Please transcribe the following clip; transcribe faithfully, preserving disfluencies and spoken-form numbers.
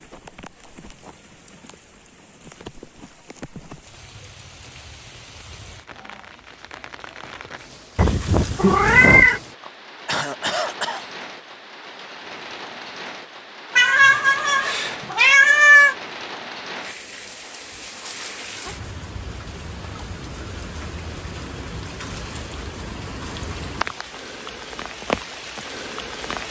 (no speech)